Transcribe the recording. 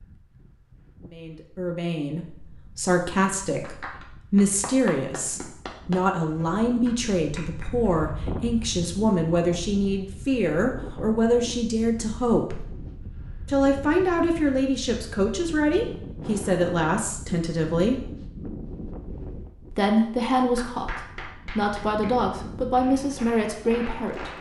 Remained urbane, sarcastic, mysterious, not a line betrayed to the poor, anxious woman whether she need fear or whether she dared to hope. "Shall I find out if your ladyship's coach is ready?" he said at last, tentatively. Then the hand was caught, not by the dogs, but by Mrs. Marrot's grey parrot,